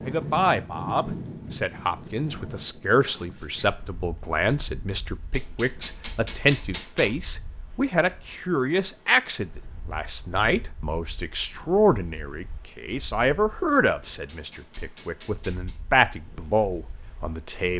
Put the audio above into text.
"Good‐by, Bob," said Hopkins, with a scarcely perceptible glance at Mr. Pickwick's attentive face. "We had a curious accident last night." "Most extraordinary case I ever heard of," said Mr. Pickwick, with an emphatic blow on the table.